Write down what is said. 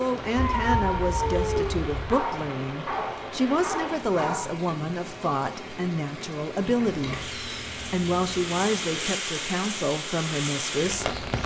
Although Aunt Hannah was destitute of book learning, she was nevertheless a woman of thought and natural ability. And while she wisely kept her counsel from her mistress,